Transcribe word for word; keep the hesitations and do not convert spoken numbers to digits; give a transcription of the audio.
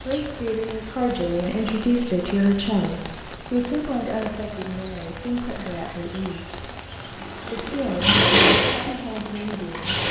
Grace greeted her cordially and introduced her to her chums, whose simple and unaffected manner soon put her at her ease. The sailor, second-hand Canadian,